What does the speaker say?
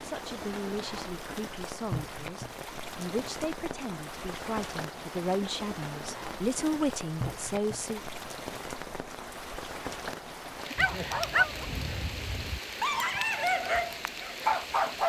Such a deliciously creepy song it was, in which they pretended to be frightened with their own shadows, little witting that so sweet.